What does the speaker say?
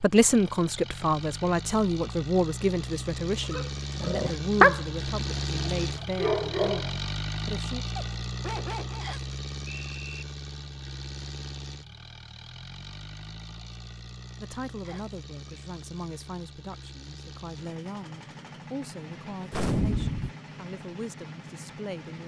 But listen, conscript fathers, while I tell you what reward was given to this rhetorician, and let the rules of the Republic be laid bare and known. Proceed. The title of another work which ranks among his finest productions, the Cry of Leriana, also required explanation. How little wisdom was displayed in